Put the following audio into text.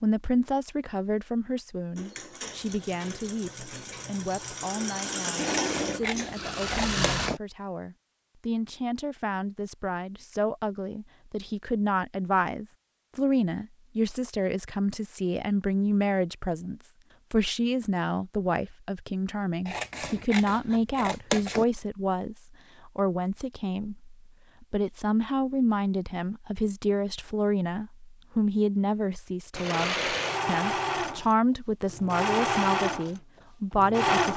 When the princess recovered from her swoon, she began to weep, and wept all night long, sitting at the open window of her tower. The enchanter found this bride so ugly that he could not advise. "Florina, your sister is come to see and bring you marriage presents, for she is now the wife of King Charming." He could not make out whose voice it was, or whence it came, but it somehow reminded him of his dearest Florina, whom he had never ceased to love, and, charmed with this marvellous novelty, bought it at the